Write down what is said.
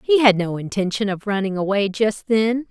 He had no intention of running away just then.